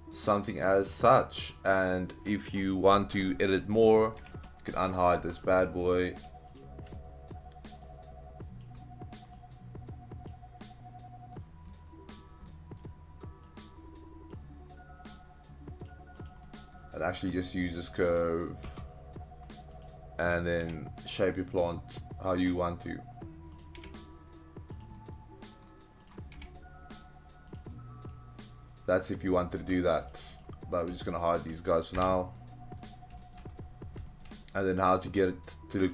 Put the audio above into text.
something as such. And if you want to edit more, you can unhide this bad boy. And actually just use this curve and then shape your plant how you want to. That's if you wanted to do that, but we're just gonna hide these guys for now. And then how to get it to look